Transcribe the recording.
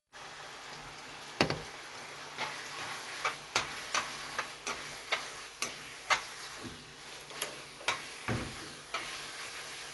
(no speech)